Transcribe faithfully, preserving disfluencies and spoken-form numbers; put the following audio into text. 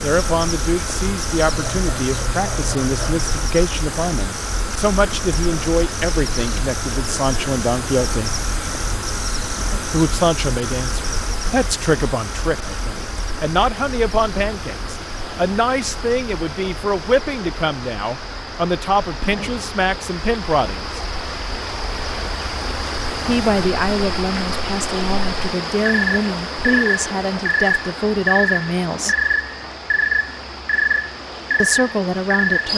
Thereupon the Duke seized the opportunity of practicing this mystification upon him. So much did he enjoy everything connected with Sancho and Don Quixote. To which Sancho made answer, "That's trick upon trick, I think, and not honey upon pancakes. A nice thing it would be for a whipping to come now, on the top of pinches, smacks, and pin proddings." He by the Isle of Lemnos passed along after the daring women pitiless had unto death devoted all their males. The circle that around it